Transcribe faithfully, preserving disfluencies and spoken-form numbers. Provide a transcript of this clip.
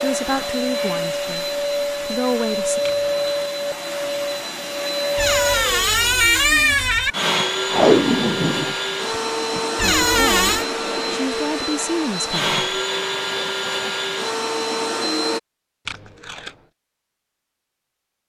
He was about to leave Winesburg, to go away to see. She was glad to be seen in his company.